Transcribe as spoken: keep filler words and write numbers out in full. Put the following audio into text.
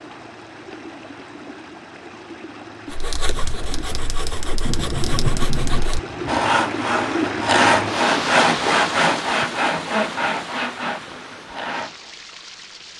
(no speech)